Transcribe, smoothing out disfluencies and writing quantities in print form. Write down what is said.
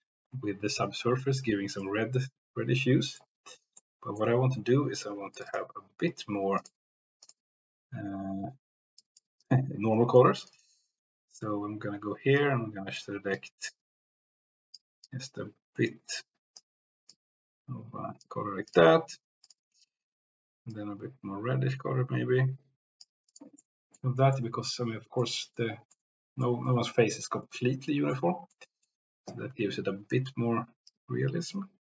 with the subsurface giving some reddish hues. But what I want to do is I want to have a bit more normal colors. So I'm going to go here and I'm going to select just a bit of a color like that. And then a bit more reddish color maybe. Of that, because I mean, of course, no one's face is completely uniform. So that gives it a bit more realism.